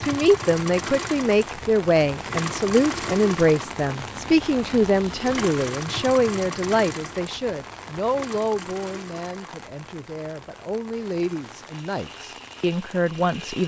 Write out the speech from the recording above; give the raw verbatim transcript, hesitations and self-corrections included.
To meet them, they quickly make their way and salute and embrace them, speaking to them tenderly and showing their delight as they should. No low-born man could enter there, but only ladies and knights. He incurred once even